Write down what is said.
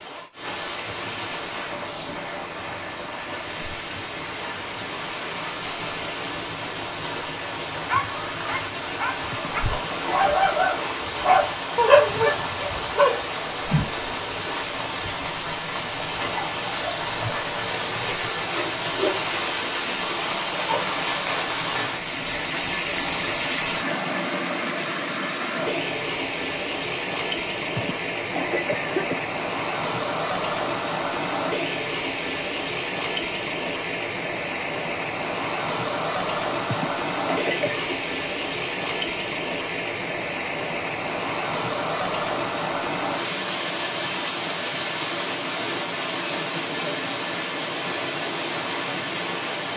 (no speech)